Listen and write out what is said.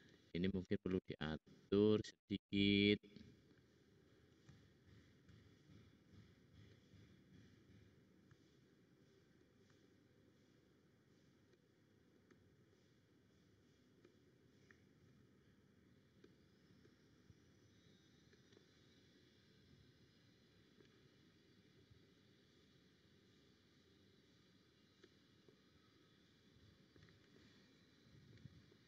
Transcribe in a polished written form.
Ini mungkin perlu diatur sedikit.